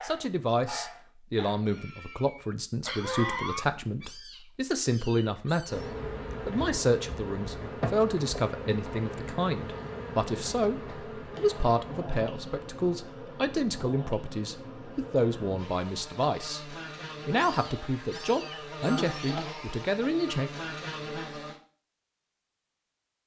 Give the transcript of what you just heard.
Such a device, the alarm movement of a clock for instance with a suitable attachment, is a simple enough matter, but my search of the rooms failed to discover anything of the kind. But if so, it was part of a pair of spectacles identical in properties with those worn by Mr. Vice. We now have to prove that John and Jeffrey were together in the check.